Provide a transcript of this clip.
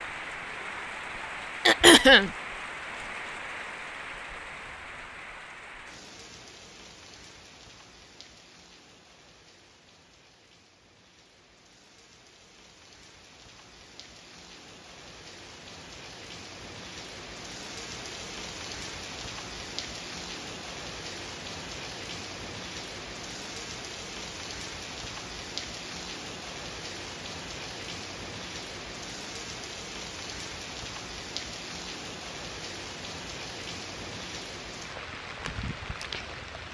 (no speech)